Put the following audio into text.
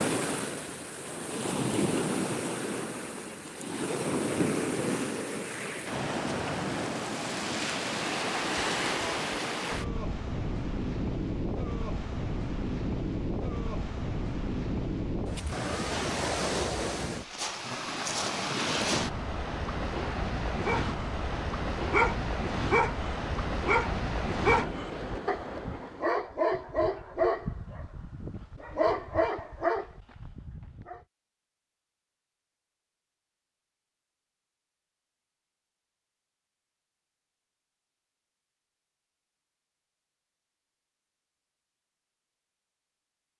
(no speech)